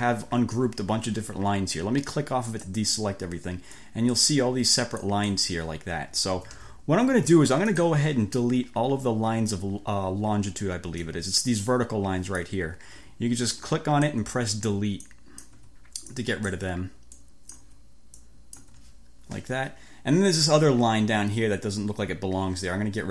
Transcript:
have ungrouped a bunch of different lines here. Let me click off of it to deselect everything, and you'll see all these separate lines here like that. So what I'm going to do is I'm going to go ahead and delete all of the lines of longitude, I believe it is. It's these vertical lines right here. You can just click on it and press delete to get rid of them. Like that. And then there's this other line down here that doesn't look like it belongs there. I'm going to get rid